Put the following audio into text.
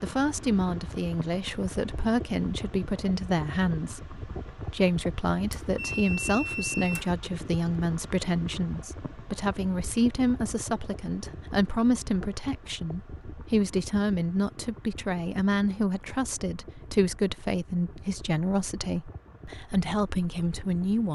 The first demand of the English was that Perkin should be put into their hands. James replied that he himself was no judge of the young man's pretensions, but having received him as a supplicant and promised him protection, he was determined not to betray a man who had trusted to his good faith and his generosity, and helping him to a new one.